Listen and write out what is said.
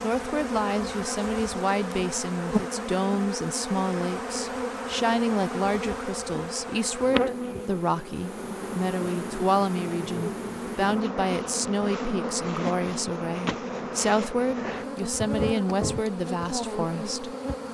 Northward lies Yosemite's wide basin with its domes and small lakes, shining like larger crystals. Eastward, the rocky, meadowy Tuolumne region, bounded by its snowy peaks in glorious array. Southward, Yosemite, and westward, the vast forest.